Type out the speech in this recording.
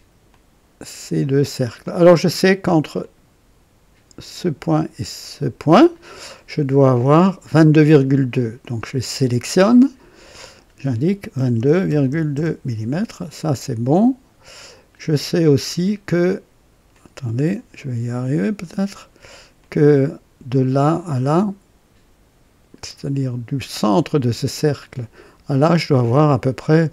ces deux cercles. Alors je sais qu'entre ce point et ce point, je dois avoir 22,2. Donc je les sélectionne, j'indique 22,2 mm, ça c'est bon. Je sais aussi que, attendez, je vais y arriver peut-être, que de là à là, c'est-à-dire du centre de ce cercle à là, je dois avoir à peu près